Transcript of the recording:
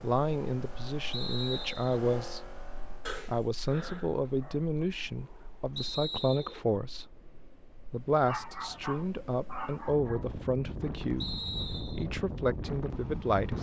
lying in the position in which I was sensible of a diminution of the cyclonic force. The blast streamed up and over the front of the cube, each reflecting the vivid light